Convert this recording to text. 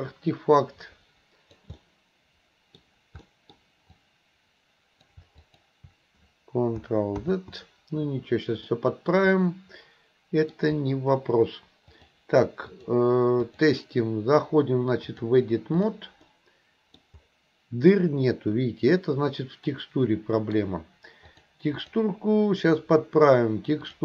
артефакт. Ctrl-Z. Ну ничего, сейчас все подправим. Это не вопрос. Так, тестим. Заходим, значит, в Edit Mode. Дыр нету, видите, это значит в текстуре проблема. Текстурку сейчас подправим.